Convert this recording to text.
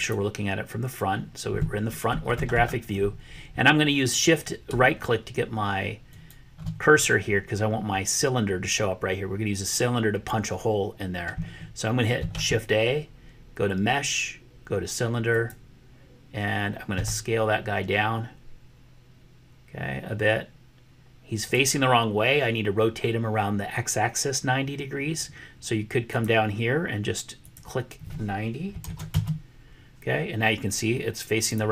sure we're looking at it from the front. So we're in the front orthographic view, and I'm going to use Shift right click to get my cursor here because I want my cylinder to show up right here. We're going to use a cylinder to punch a hole in there. So I'm going to hit Shift A, go to Mesh, go to Cylinder, and I'm going to scale that guy down, okay, a bit. He's facing the wrong way. I need to rotate him around the x-axis 90 degrees. So you could come down here and just click 90. Okay, and now you can see it's facing the right